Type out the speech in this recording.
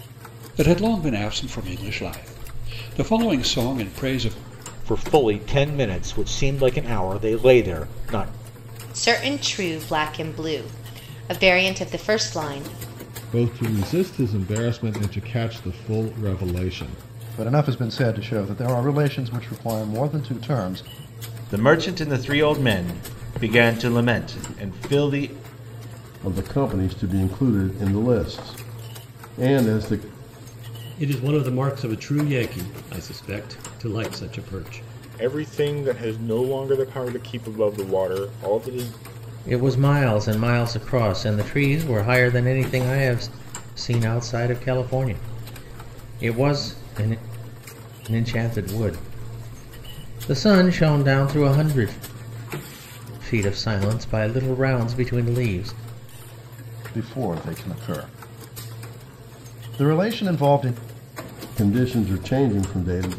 that had long been absent from English life. The following song in praise of... For fully 10 minutes, which seemed like an hour, they lay there, not... Certain true black and blue, a variant of the first line. Both to resist his embarrassment and to catch the full revelation. But enough has been said to show that there are relations which require more than 2 terms. The merchant and the 3 old men began to lament and fill the... of the companies to be included in the lists. And as the... It is one of the marks of a true Yankee, I suspect, to like such a perch. Everything that has no longer the power to keep above the water, all that is... It was miles and miles across, and the trees were higher than anything I have seen outside of California. It was an enchanted wood. The sun shone down through 100 feet of silence by little rounds between the leaves. Before they can occur. The relation involved in... Conditions are changing from day to day.